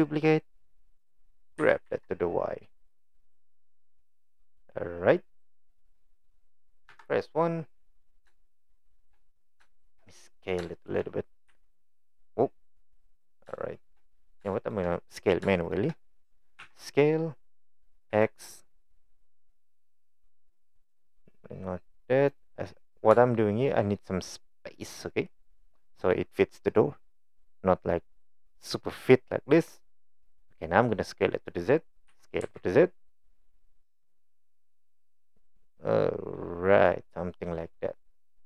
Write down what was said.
duplicate, grab that to the Y. Alright, press 1, scale it a little bit. Oh, alright. You know what, I'm gonna scale manually. Scale X, not that. What I'm doing here, I need some space, okay, so it fits the door, not like super fit like this. Okay, now I'm gonna scale it to the Z, scale it to the Z. Right, something like that.